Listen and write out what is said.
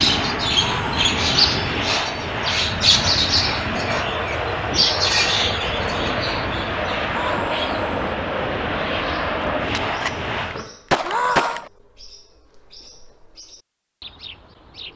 (no speech)